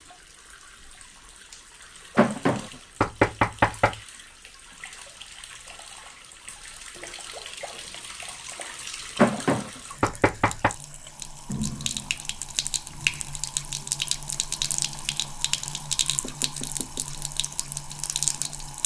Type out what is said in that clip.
(no speech)